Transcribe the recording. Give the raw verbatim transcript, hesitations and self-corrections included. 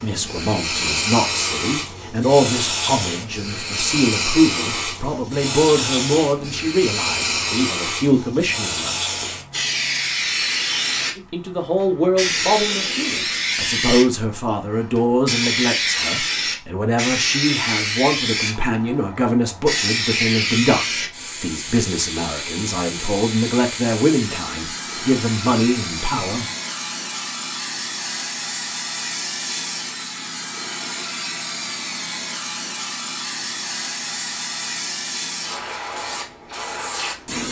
Esquimalt was not silly, and all this homage and facile approval probably bored her more than she realized, even a Field Commissioner might. Into the whole world's bottom of feeling. I suppose her father adores and neglects her, and whenever she has wanted a companion or governess butchered, the thing has been done. These business Americans, I am told, neglect their womenkind, give them money and power.